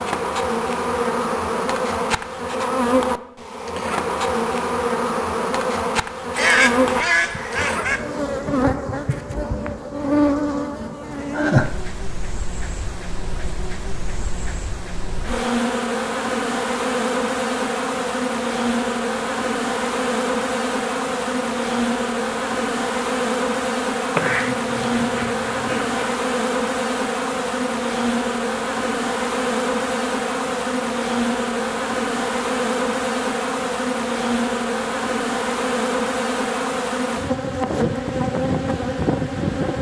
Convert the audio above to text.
(no speech)